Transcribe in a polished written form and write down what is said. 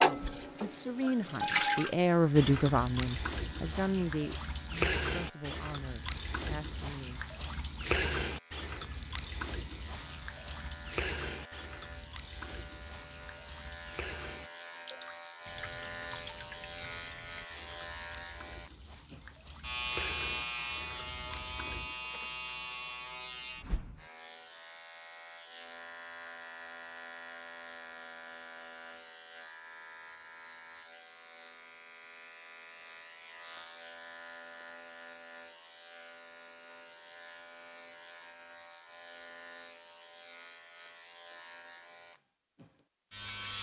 The serene highness, the heir of the Duke of Omnium, has done me the inexpressible honour to ask me